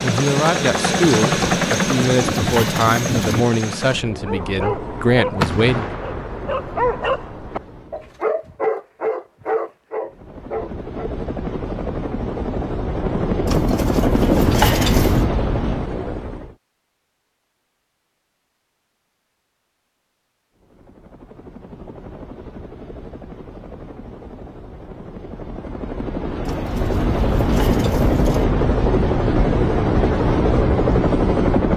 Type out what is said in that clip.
When he arrived at school, a few minutes before time for the morning session to begin, Grant was waiting.